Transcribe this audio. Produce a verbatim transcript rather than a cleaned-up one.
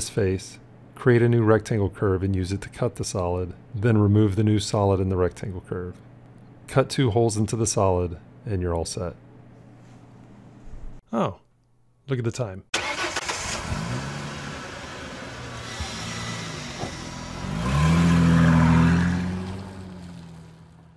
face, create a new rectangle curve and use it to cut the solid, then remove the new solid in the rectangle curve. Cut two holes into the solid and you're all set. Oh, look at the time.